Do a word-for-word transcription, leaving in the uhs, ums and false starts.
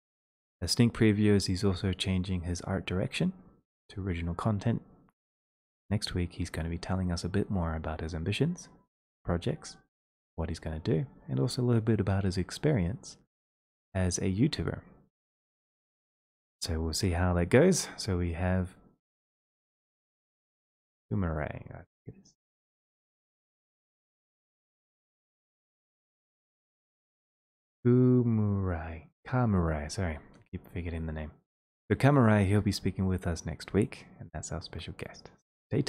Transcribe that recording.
A sneak preview is he's also changing his art direction to original content. Next week he's going to be telling us a bit more about his ambitions, projects, what he's going to do, and also a little bit about his experience as a YouTuber. So we'll see how that goes. So we have Boomerang, I think it is. Boomerang, Kamurai, sorry, I keep forgetting the name. So Kamurai, he'll be speaking with us next week, and that's our special guest. Stay tuned.